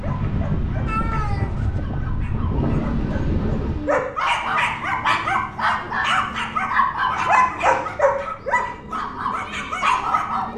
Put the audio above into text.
(no speech)